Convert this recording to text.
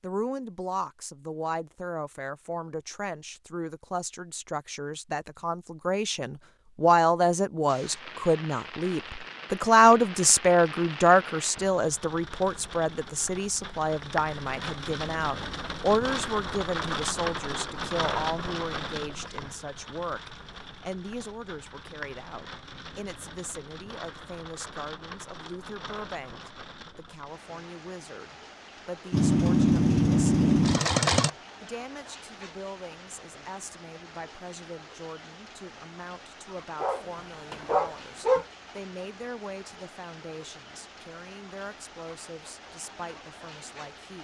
The ruined blocks of the wide thoroughfare formed a trench through the clustered structures that the conflagration, wild as it was, could not leap. The cloud of despair grew darker still as the report spread that the city's supply of dynamite had given out. Orders were given to the soldiers to kill all who were engaged in such work, and these orders were carried out. In its vicinity are the famous gardens of Luther Burbank, the California wizard, but these fortunately escaped. The damage to the buildings is estimated by President Jordan to amount to about $4 million. They made their way to the foundations, carrying their explosives despite the furnace-like heat.